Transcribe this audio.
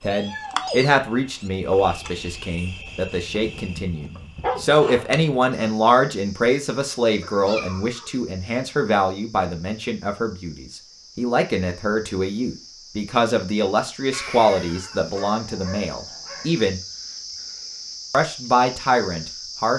Ted, it hath reached me, O auspicious king, that the sheikh continued. So if anyone enlarge in praise of a slave girl and wish to enhance her value by the mention of her beauties, he likeneth her to a youth, because of the illustrious qualities that belong to the male, even crushed by tyrant, harsh